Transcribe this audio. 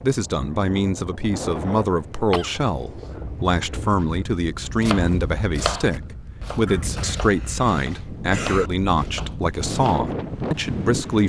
This is done by means of a piece of mother-of-pearl shell, lashed firmly to the extreme end of a heavy stick, with its straight side accurately notched like a saw. It should briskly